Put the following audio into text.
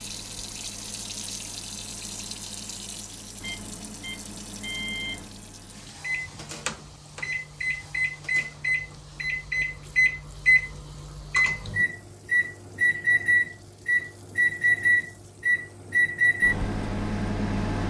(no speech)